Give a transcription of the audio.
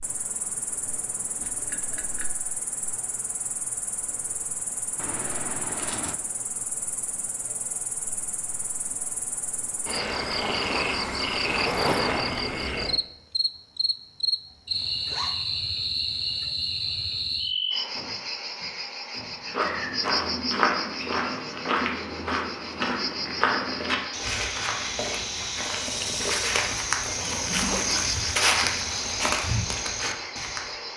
(no speech)